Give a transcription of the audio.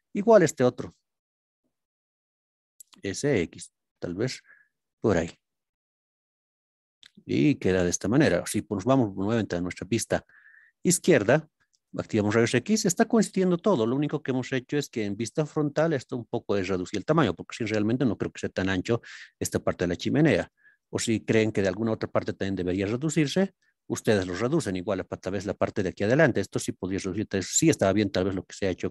igual este otro. Sx, tal vez por ahí. Y queda de esta manera. Si nos vamos nuevamente a nuestra pista izquierda, activamos rayos X, está coincidiendo todo. Lo único que hemos hecho es que en vista frontal esto un poco es reducir el tamaño, porque si realmente no creo que sea tan ancho esta parte de la chimenea. O si creen que de alguna otra parte también debería reducirse, ustedes lo reducen igual tal vez la parte de aquí adelante. Esto sí podría reducir, sí estaba bien tal vez lo que se ha hecho